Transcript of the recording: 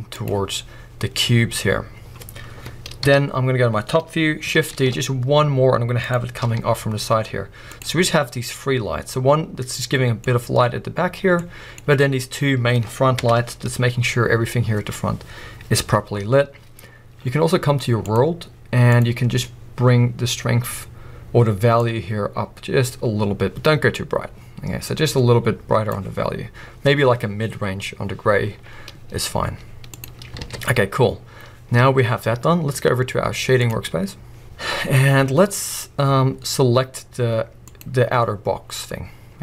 towards the cubes here. Then I'm going to go to my top view, Shift D, just one more, and I'm going to have it coming off from the side here. So we just have these 3 lights. So one that's just giving a bit of light at the back here, but then these 2 main front lights that's making sure everything here at the front is properly lit. You can also come to your world and you can just bring the strength or the value here up just a little bit, but don't go too bright. Okay, so just a little bit brighter on the value. Maybe like a mid-range on the gray is fine. Okay, cool. Now we have that done. Let's go over to our shading workspace and let's select the outer box thing.